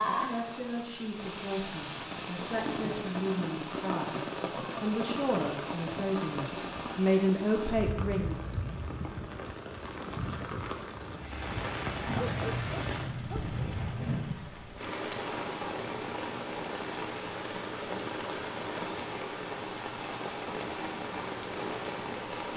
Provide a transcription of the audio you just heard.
circular sheet of water reflected the luminous sky, and the shores enclosing it made an opaque ring.